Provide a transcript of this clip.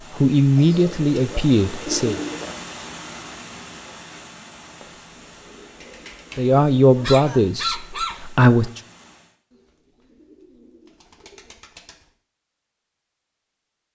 who immediately appeared, said, "They are your brothers." I was